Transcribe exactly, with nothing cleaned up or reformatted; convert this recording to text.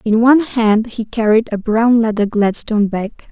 In one hand he carried a brown leather Gladstone bag.